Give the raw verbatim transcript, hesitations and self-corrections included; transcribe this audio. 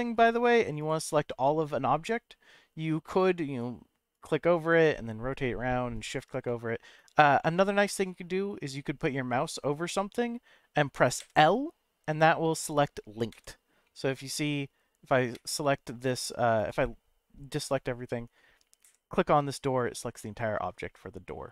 by the way, and you want to select all of an object, you could, you know, click over it and then rotate around and shift click over it. Uh, another nice thing you could do is you could put your mouse over something and press L, and that will select linked. So if you see, if I select this, uh, if I deselect everything, click on this door, it selects the entire object for the door.